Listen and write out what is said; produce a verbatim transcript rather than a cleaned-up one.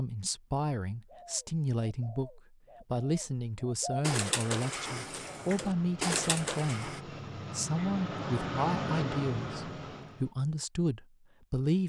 inspiring, stimulating book, by listening to a sermon or a lecture, or by meeting some friend, someone with high ideals, who understood, believed